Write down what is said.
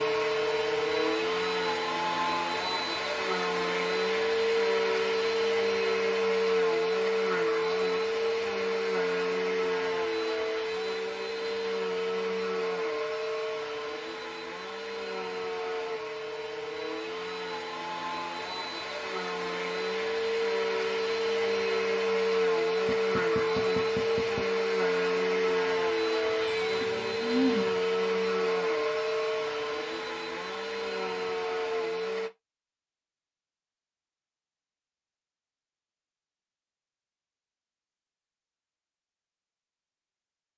(no speech)